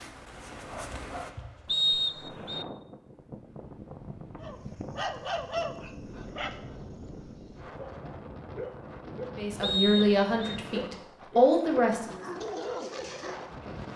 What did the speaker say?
Base of nearly 100 feet. All the rest of that